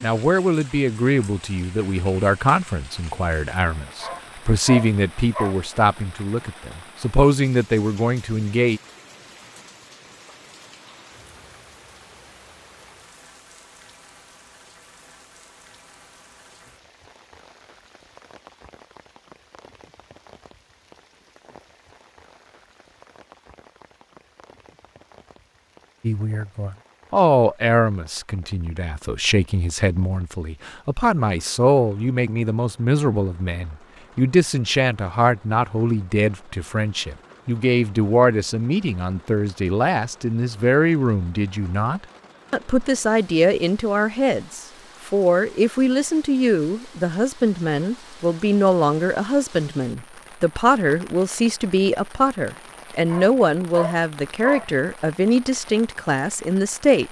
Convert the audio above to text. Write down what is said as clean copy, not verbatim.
"Now where will it be agreeable to you that we hold our conference?" inquired Aramis, perceiving that people were stopping to look at them, supposing that they were going to engage. "We are going." "Oh, Aramis," continued Athos, shaking his head mournfully, "upon my soul, you make me the most miserable of men. You disenchant a heart not wholly dead to friendship. You gave De Wardes a meeting on Thursday last in this very room, did you not?" "Put this idea into our heads, for if we listen to you, the husbandman will be no longer a husbandman. The potter will cease to be a potter, and no one will have the character of any distinct class in the state.